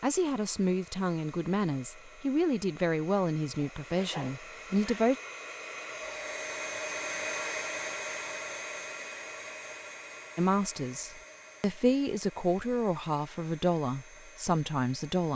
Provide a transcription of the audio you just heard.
As he had a smooth tongue and good manners, he really did very well in his new profession, and he devoted masters. The fee is $1/4 or $1/2, sometimes $1.